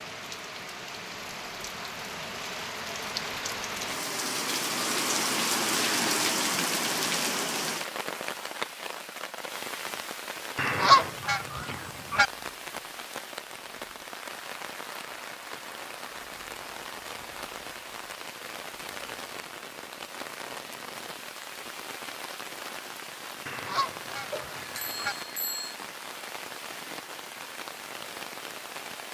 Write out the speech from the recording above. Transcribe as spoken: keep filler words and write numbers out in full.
(no speech)